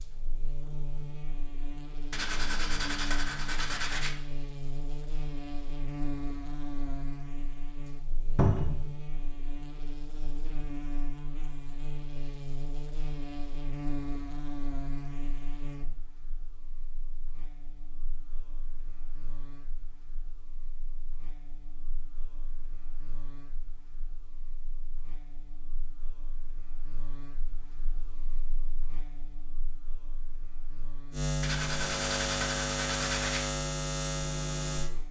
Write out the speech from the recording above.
(no speech)